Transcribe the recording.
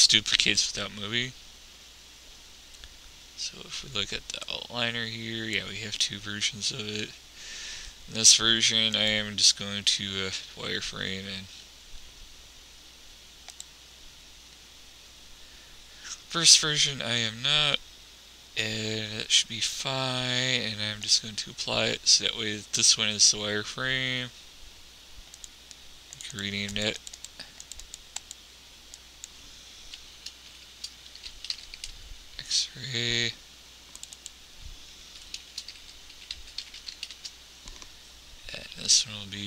duplicates with that movie. So if we look at the outliner here, yeah, we have two versions of it. In this version, I am just going to wireframe and first version I am not, and that should be fine, and I'm just going to apply it so that way this one is the wireframe. You can rename it. X-ray. And this one will be